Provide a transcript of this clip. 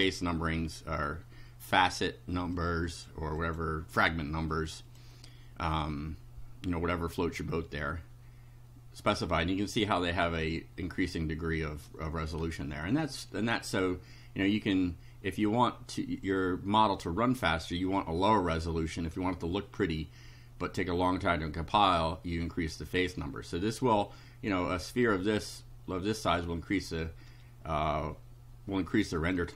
base numberings or facet numbers or whatever, fragment numbers, whatever floats your boat there, specified. And you can see how they have a increasing degree of resolution there, and that's so you can, if you want your model to run faster, you want a lower resolution. If you want it to look pretty but take a long time to compile, you increase the face number. So this will, a sphere of this size will increase the render